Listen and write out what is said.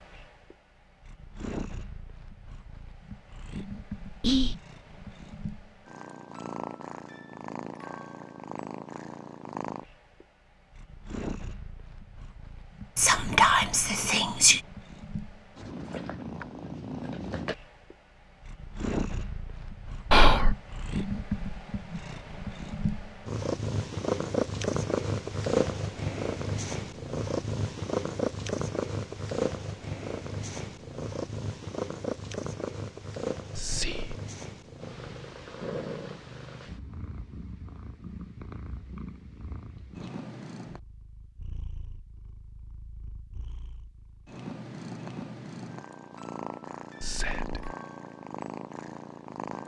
Sometimes the things you...